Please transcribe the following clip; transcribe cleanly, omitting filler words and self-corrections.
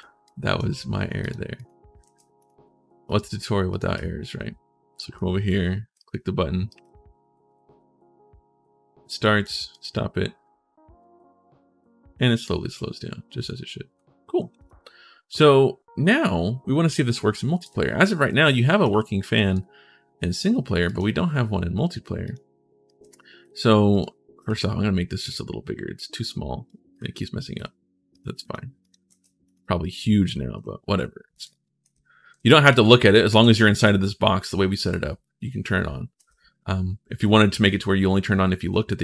That was my error there. What's the tutorial without errors, right? So come over here, click the button. It starts, stop it. And it slowly slows down, just as it should. Cool. So now we want to see if this works in multiplayer. As of right now, you have a working fan in single player, but we don't have one in multiplayer. So first off, I'm going to make this just a little bigger. It's too small. It keeps messing up. That's fine. Probably huge now, but whatever. You don't have to look at it as long as you're inside of this box the way we set it up. You can turn it on. If you wanted to make it to where you only turn on if you looked at the